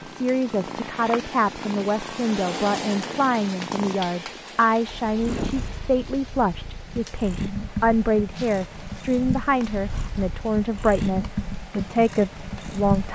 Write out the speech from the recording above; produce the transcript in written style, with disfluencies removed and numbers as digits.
A series of staccato taps on the west window brought Anne flying in from the yard, eyes shining, cheeks faintly flushed with pink, unbraided hair streaming behind her in a torrent of brightness. "It taketh long time."